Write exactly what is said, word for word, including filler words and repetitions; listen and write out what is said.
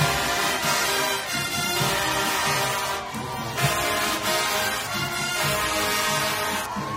(no speech)